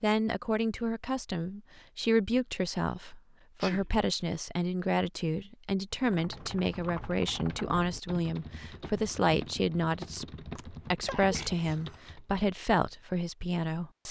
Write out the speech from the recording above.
Then, according to her custom, she rebuked herself for her pettishness and ingratitude, and determined to make a reparation to honest William for the slight she had not expressed to him, but had felt for his piano.